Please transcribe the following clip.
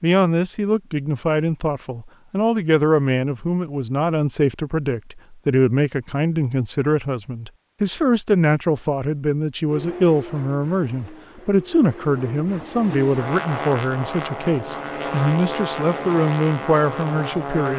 Beyond this he looked dignified and thoughtful, and altogether a man of whom it was not unsafe to predict that he would make a kind and considerate husband. His first and natural thought had been that she was ill from her immersion, but it soon occurred to him that somebody would have written for her in such a case, and the mistress left the room to inquire from her superior